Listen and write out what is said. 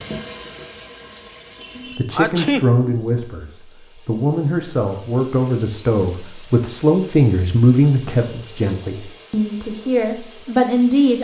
The chickens droned in whispers. The woman herself worked over the stove, with slow fingers moving the kettle gently. To hear, but indeed